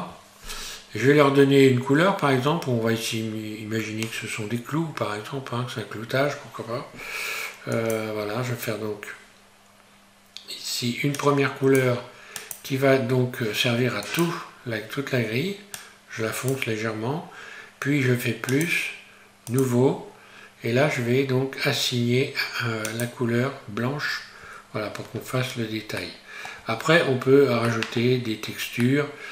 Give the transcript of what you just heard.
Je vais leur donner une couleur, par exemple. On va ici imaginer que ce sont des clous, par exemple, hein, que c'est un cloutage, pourquoi pas. Voilà, je vais faire donc ici une première couleur qui va donc servir à toute la grille. Je la fonce légèrement, puis je fais plus, nouveau, et là je vais donc assigner la couleur blanche, voilà, pour qu'on fasse le détail. Après on peut rajouter des textures,